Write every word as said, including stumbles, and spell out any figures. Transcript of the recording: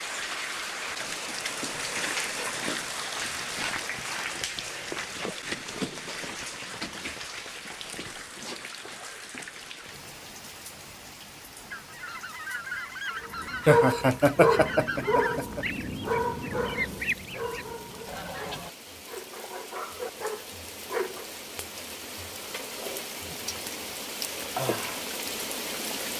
(no speech)